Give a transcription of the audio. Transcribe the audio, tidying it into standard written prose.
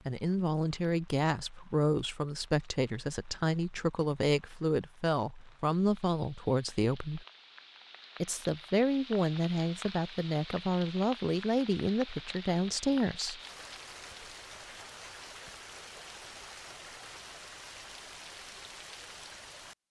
An involuntary gasp rose from the spectators as a tiny trickle of egg fluid fell from the funnel towards the opening. "It's the very one that hangs about the neck of our lovely lady in the picture downstairs."